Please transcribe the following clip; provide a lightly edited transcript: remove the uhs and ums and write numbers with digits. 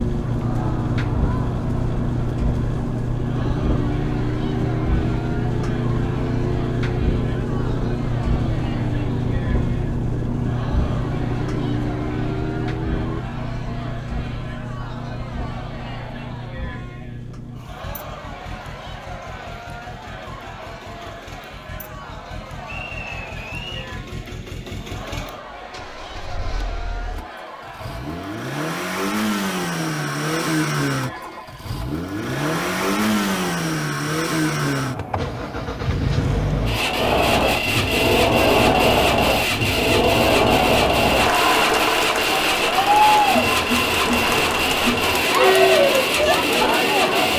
(no speech)